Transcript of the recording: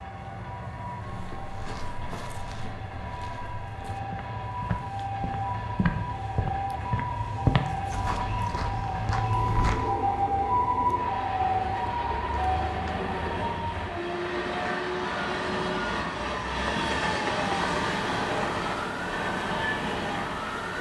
(no speech)